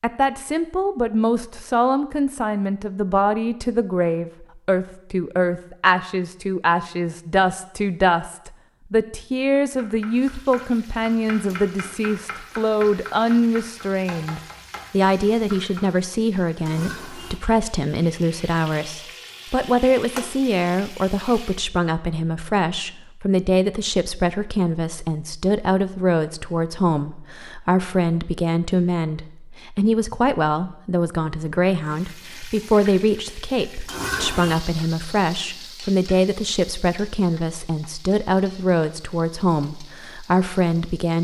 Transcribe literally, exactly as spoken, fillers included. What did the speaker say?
At that simple but most solemn consignment of the body to the grave, earth to earth, ashes to ashes, dust to dust, the tears of the youthful companions of the deceased flowed unrestrained. The idea that he should never see her again depressed him in his lucid hours. But whether it was the sea air or the hope which sprung up in him afresh from the day that the ship spread her canvas and stood out of the roads towards home, our friend began to amend, and he was quite well, though as gaunt as a greyhound, before they reached the Cape, which sprung up in him afresh from the day that the ship spread her canvas and stood out of the roads towards home. Our friend began